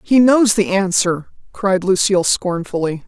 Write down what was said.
"He knows the answer," cried Lucille scornfully.